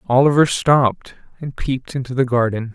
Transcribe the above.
Oliver stopped and peeped into the garden.